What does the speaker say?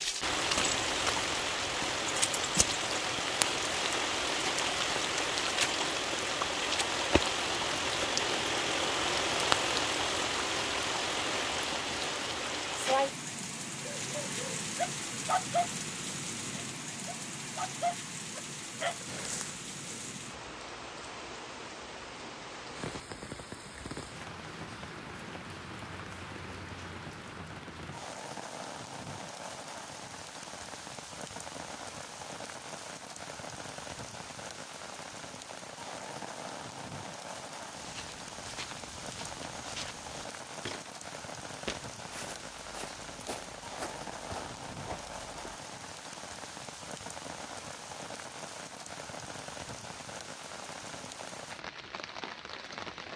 (no speech)